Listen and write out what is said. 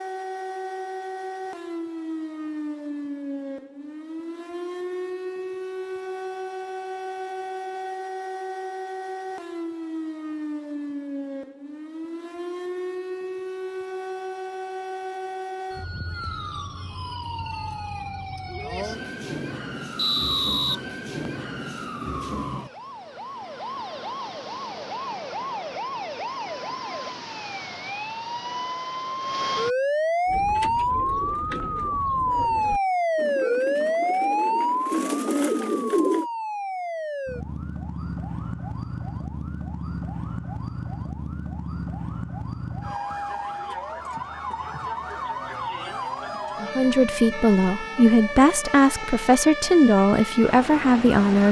100 feet below. You had best ask Professor Tyndall if you ever have the honor